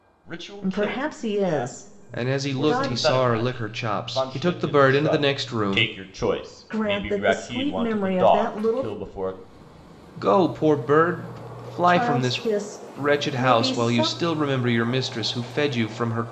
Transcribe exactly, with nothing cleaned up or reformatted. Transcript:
Ritual and perhaps he is. And as he looked, he saw her lick her chops. He took the bird into the next room. Take your choice. Grant that the sweet memory of that little... Before... Go, poor bird. Fly from this wretched house while you still remember your mistress who fed you from her